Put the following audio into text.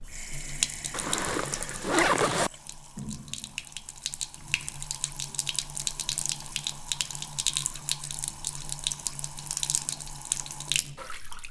(no speech)